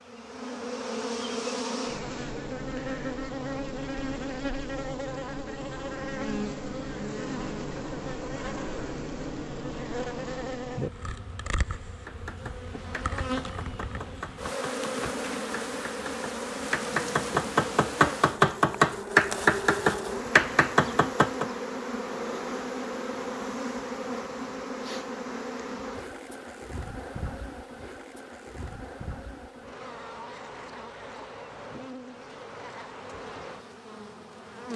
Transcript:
(no speech)